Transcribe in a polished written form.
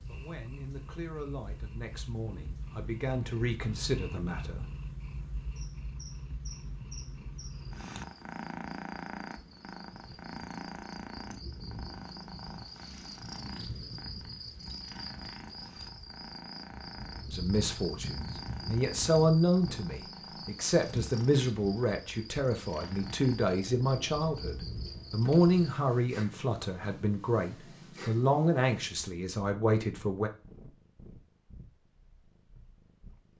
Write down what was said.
But when, in the clearer light of next morning, I began to reconsider the matter, and misfortunes, and yet so unknown to me, except as the miserable wretch who terrified me 2 days in my childhood. The morning hurry and flutter had been great, for long and anxiously as I had waited for